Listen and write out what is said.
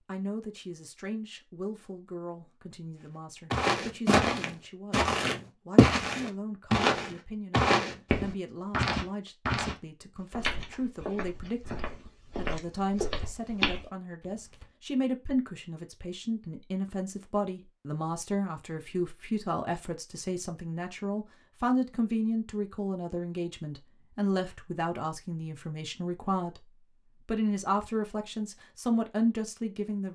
I know that she is a strange, willful girl, continued the master, but she's better than she was. Why should she alone come to the opinion of her, and be at last obliged tacitly to confess the truth of all they predicted? At other times, setting it up on her desk, she made a pincushion of its patient and inoffensive body. The master, after a few futile efforts to say something natural, found it convenient to recall another engagement, and left without asking the information required. But in his after-reflections, somewhat unjustly giving the